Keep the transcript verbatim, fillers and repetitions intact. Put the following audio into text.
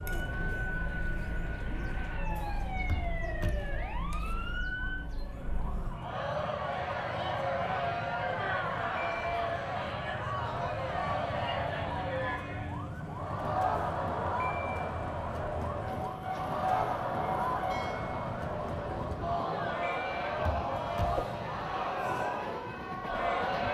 (no speech)